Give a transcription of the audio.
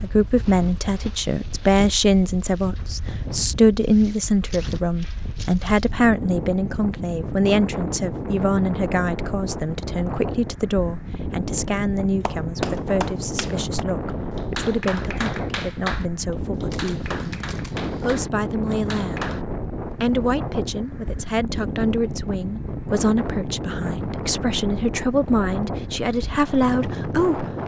A group of men in tattered shirts, bare shins and sabots stood in the centre of the room, and had apparently been in conclave when the entrance of Yvonne and her guide caused them to turn quickly to the door and to scan the newcomers with a furtive, suspicious look, which would have been pathetic had it not been so full of evil. Close by them lay a lamb, and a white pigeon, with its head tucked under its wing, was on a perch behind. Expression in her troubled mind, she added half aloud, "Oh,